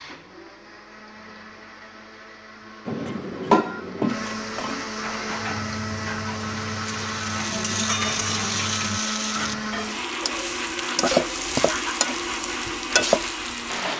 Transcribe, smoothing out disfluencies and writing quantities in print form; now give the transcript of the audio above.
(no speech)